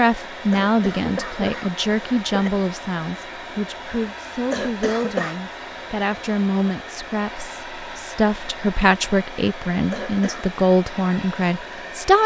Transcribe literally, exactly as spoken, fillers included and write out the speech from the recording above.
Ref now began to play a jerky jumble of sounds, which proved so bewildering that after a moment Scraps stuffed her patchwork apron into the gold horn and cried, "Stop!